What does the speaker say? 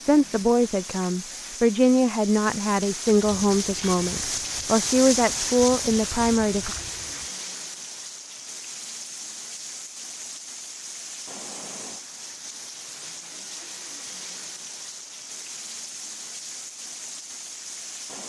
Since the boys had come, Virginia had not had a single homesick moment, while she was at school in the primary department.